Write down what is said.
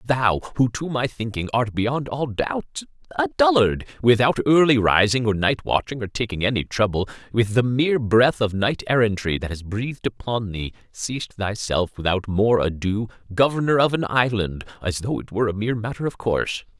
Thou, who to my thinking art beyond all doubt a dullard, without early rising or night watching or taking any trouble, with the mere breath of knight-errantry that has breathed upon thee, seest thyself without more ado governor of an island, as though it were a mere matter of course.